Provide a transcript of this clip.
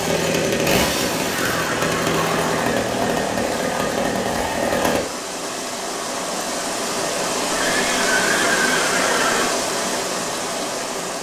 (no speech)